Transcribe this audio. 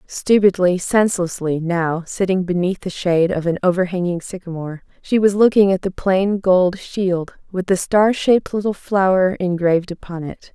Stupidly, senselessly, now, sitting beneath the shade of an overhanging sycamore, she was looking at the plain gold shield, with the star-shaped little flower engraved upon it.